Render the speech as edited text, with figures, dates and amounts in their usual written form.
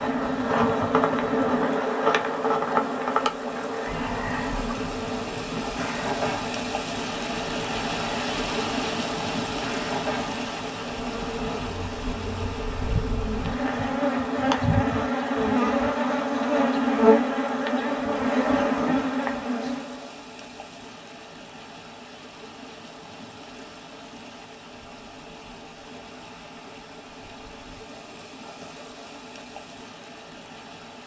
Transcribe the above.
(no speech)